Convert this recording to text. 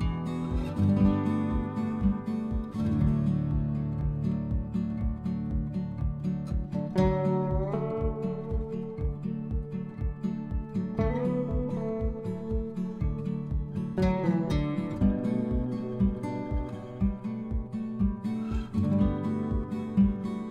(no speech)